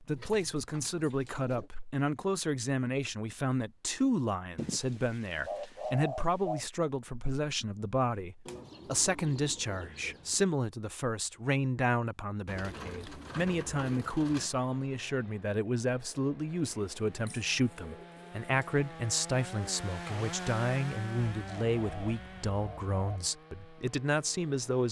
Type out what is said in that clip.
The place was considerably cut up, and on closer examination we found that 2 lions had been there and had probably struggled for possession of the body. A second discharge, similar to the first, rained down upon the barricade. Many a time the coolies solemnly assured me that it was absolutely useless to attempt to shoot them. An acrid and stifling smoke in which dying and wounded lay with weak, dull groans. It did not seem as though